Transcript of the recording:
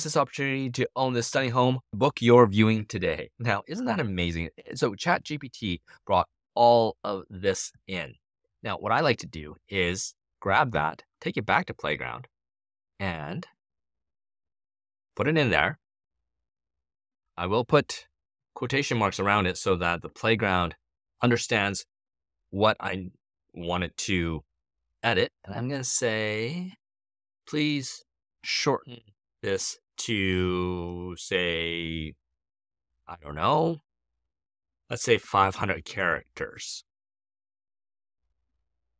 this opportunity to own this stunning home, book your viewing today. Now, isn't that amazing? So ChatGPT brought all of this in. Now, what I like to do is grab that, take it back to Playground, and put it in there. I will put quotation marks around it so that the Playground understands what I want it to edit. And I'm going to say, please shorten this to, say, I don't know, let's say 500 characters.